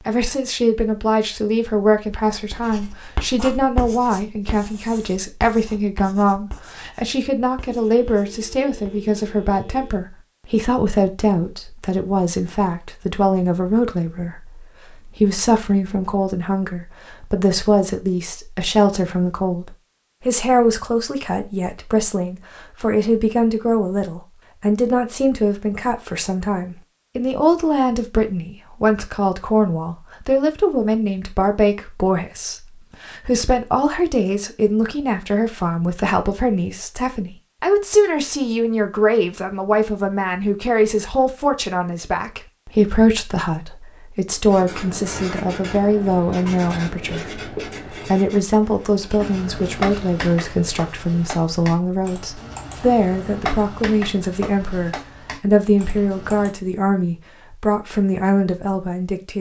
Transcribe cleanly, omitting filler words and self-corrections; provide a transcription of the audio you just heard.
Ever since she had been obliged to leave her work and pass her time, she did not know why, in counting cabbages, everything had gone wrong, and she could not get a labourer to stay with her because of her bad temper. He thought without doubt that it was, in fact, the dwelling of a road labourer. He was suffering from cold and hunger, but this was, at least, a shelter from the cold. His hair was closely cut, yet bristling, for it had begun to grow a little, and did not seem to have been cut for some time. In the old land of Brittany, once called Cornwall, there lived a woman named Barbaik Bourhis, who spent all her days in looking after her farm with the help of her niece Stephanie. "I would sooner see you in your grave than the wife of a man who carries his whole fortune on his back." He approached the hut. Its door consisted of a very low and narrow aperture, and it resembled those buildings which road labourers construct for themselves along the roads. There that the proclamations of the emperor and of the imperial guards of the army brought from the island of Elba and dictated